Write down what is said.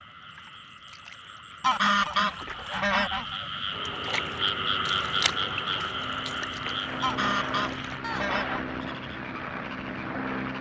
(no speech)